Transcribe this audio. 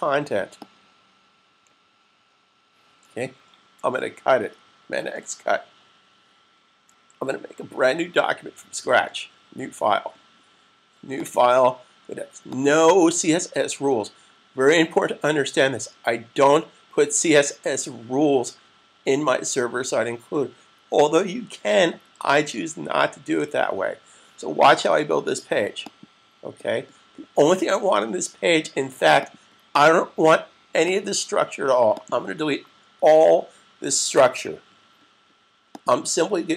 content. Okay, I'm going to cut it. Command X cut. I'm going to make a brand new document from scratch. New file. New file that has no CSS rules. Very important to understand this. I don't put CSS rules in my server-side include. Although you can, I choose not to do it that way. So watch how I build this page. Okay? The only thing I want on this page, in fact, I don't want any of the structure at all. I'm going to delete all this structure. I'm simply going